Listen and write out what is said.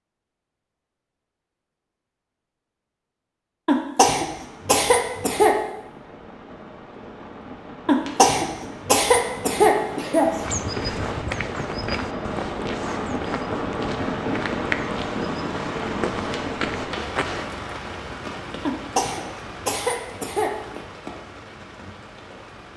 (no speech)